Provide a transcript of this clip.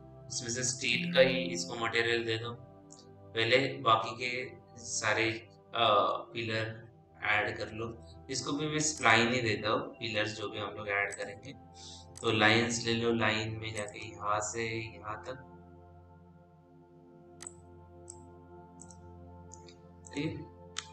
इसमें से स्टील का ही इसको मटेरियल दे दो, पहले बाकी के सारे पिलर ऐड कर लो। इसको भी मैं स्प्लाइन ही देता हूँ, पिलर्स जो भी हम लोग ऐड करेंगे। तो लाइंस ले लो, लाइन में जाके यहाँ से यहाँ तक, ठीक है।